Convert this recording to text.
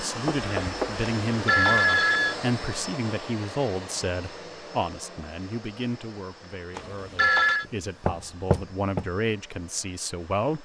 saluted him, bidding him good morrow, and perceiving that he was old, said, "Honest man, you begin to work very early. Is it possible that one of your age can see so well?"